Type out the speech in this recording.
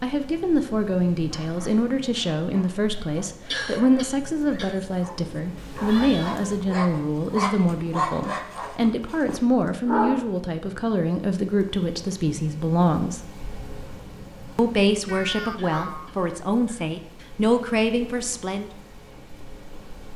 I have given the foregoing details in order to show, in the first place, that when the sexes of butterflies differ, the male, as a general rule, is the more beautiful, and departs more from the usual type of coloring of the group to which the species belongs. No base worship of wealth for its own sake, no craving for splendor,